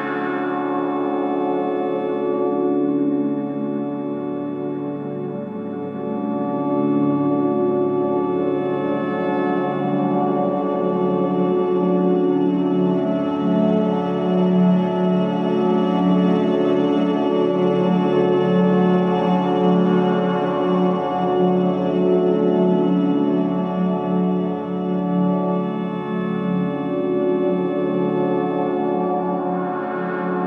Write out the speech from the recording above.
(no speech)